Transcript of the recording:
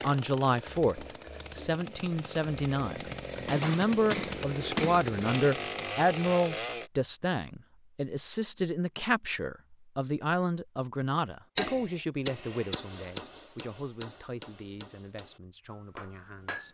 on July 4, 1779, as a member of the squadron under Admiral d'Estaing. It assisted in the capture of the island of Grenada. The coaches should be left a widow someday, with your husband's title deeds and investments thrown upon your hands.